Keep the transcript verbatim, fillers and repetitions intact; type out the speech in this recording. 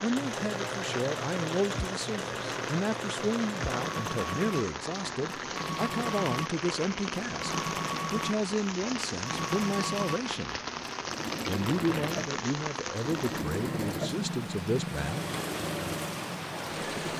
When they've headed for shore, I unload to the surface, and after swimming about until nearly exhausted, I caught on to this empty cask, which has in one sense been my salvation. And you deny that you have ever betrayed the existence of this band?